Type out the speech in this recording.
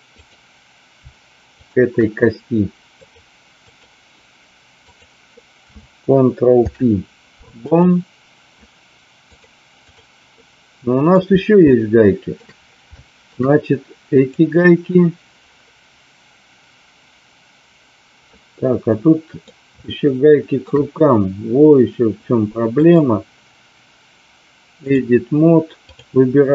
этой кости. Ctrl-P. Бон. Но у нас еще есть гайки. Значит, эти гайки. Так, а тут еще гайки к рукам. Во, еще в чем проблема. Edit Mode. Выбираем.